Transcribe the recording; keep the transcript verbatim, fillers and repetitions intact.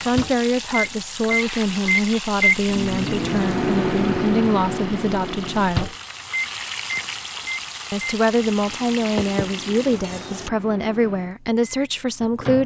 John Ferrier's heart was sore within him when he thought of the young man's return and of the impending loss of his adopted child. As to whether the multimillionaire was really dead was prevalent everywhere, and a search for some clue